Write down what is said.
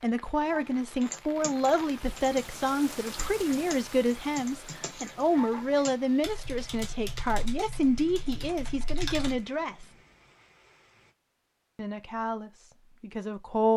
And the choir are going to sing 4 lovely pathetic songs that are pretty near as good as hymns. And oh, Marilla, the minister is going to take part. Yes, indeed he is. He's going to give an address. In a callous because of cold.